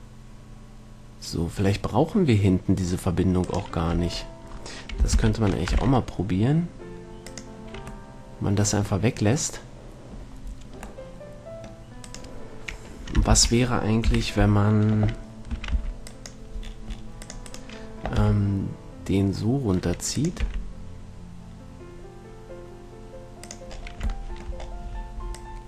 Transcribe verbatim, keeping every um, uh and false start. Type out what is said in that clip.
So, vielleicht brauchen wir hinten diese Verbindung auch gar nicht. Das könnte man eigentlich auch mal probieren. Man das einfach weglässt. Was wäre eigentlich, wenn man ähm, den so runterzieht?